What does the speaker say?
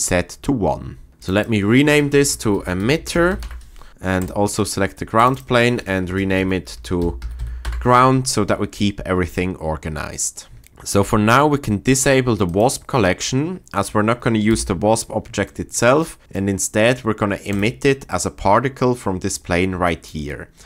set to 1. So let me rename this to emitter and also select the ground plane and rename it to ground so that we keep everything organized. So for now we can disable the wasp collection, as we're not going to use the wasp object itself, and instead we're going to emit it as a particle from this plane right here.